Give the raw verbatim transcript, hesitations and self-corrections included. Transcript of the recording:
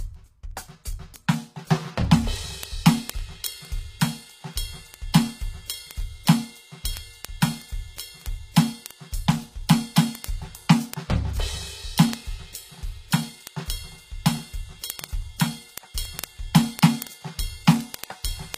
(no speech)